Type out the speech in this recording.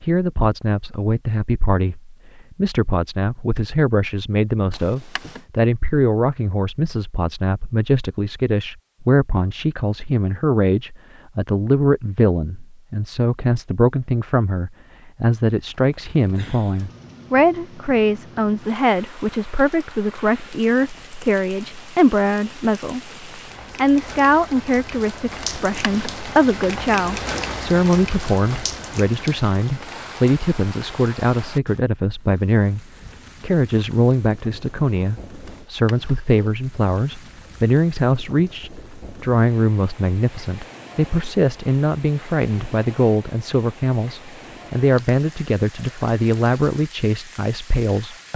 Here the Podsnaps await the happy party. Mr. Podsnap, with his hairbrushes made the most of, that imperial rocking horse Mrs. Podsnap majestically skittish, whereupon she calls him in her rage a deliberate villain, and so casts the broken thing from her, as that it strikes him in falling. Red Craze owns the head, which is perfect with the correct ear, carriage, and broad muzzle, and the scowl and characteristic expression of a good chow. Ceremony performed, register signed, Lady Tippins escorted out of sacred edifice by Veneering, carriages rolling back to Staconia, servants with favours and flowers, Veneering's house reached, drawing room most magnificent. They persist in not being frightened by the gold and silver camels, and they are banded together to defy the elaborately chased ice pails.